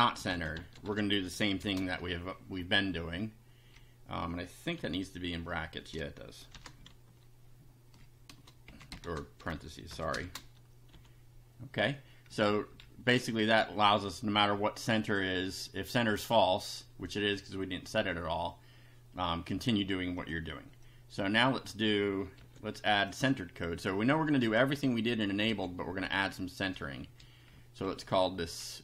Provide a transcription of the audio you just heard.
not centered, we're going to do the same thing that we've been doing. And I think that needs to be in brackets. Yeah, it does. Or parentheses, sorry. Okay, so basically that allows us, no matter what center is, if center is false, which it is because we didn't set it at all, continue doing what you're doing. So now let's add centered code. So we know we're going to do everything we did in enabled, but we're going to add some centering. So let's call this